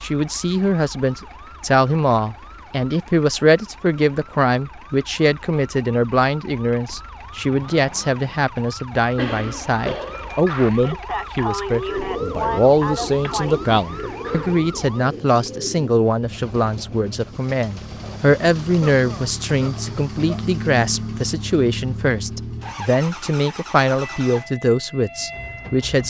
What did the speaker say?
She would see her husband, tell him all, and if he was ready to forgive the crime which she had committed in her blind ignorance, she would yet have the happiness of dying by his side. "A woman," he whispered, "by all the saints in the calendar." Marguerite had not lost a single one of Chauvelin's words of command. Her every nerve was trained to completely grasp the situation first, then to make a final appeal to those wits which had